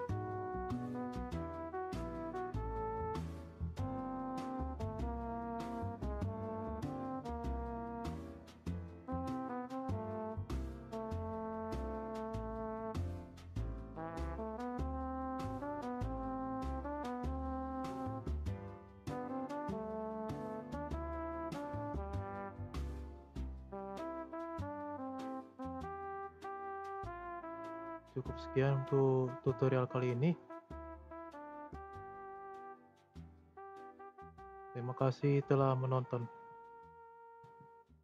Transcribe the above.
Cukup sekian untuk tutorial kali ini. Terima kasih telah menonton.